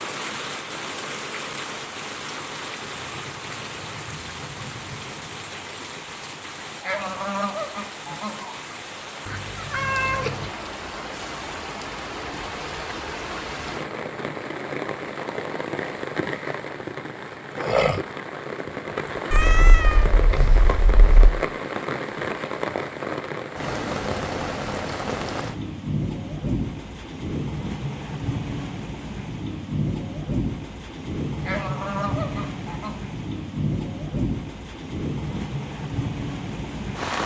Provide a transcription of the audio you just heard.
(no speech)